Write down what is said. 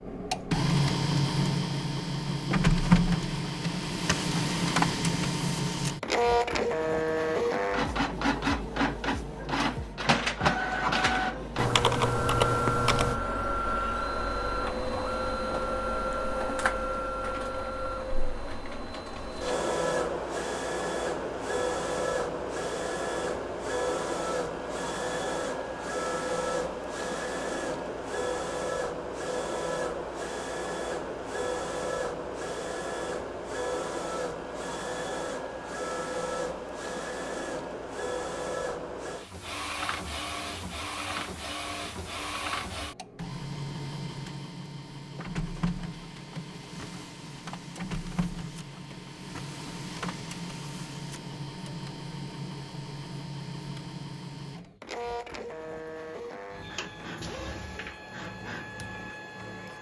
(no speech)